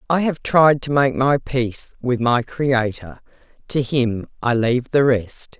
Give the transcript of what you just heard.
I have tried to make my peace with my Creator. To Him I leave the rest.